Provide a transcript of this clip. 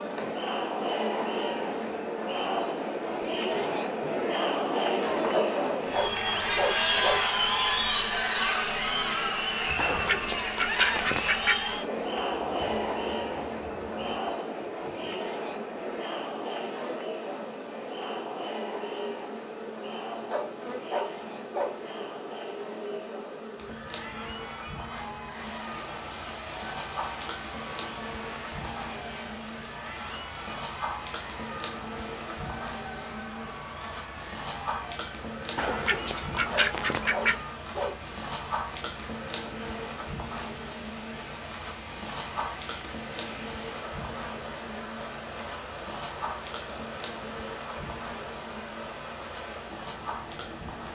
(no speech)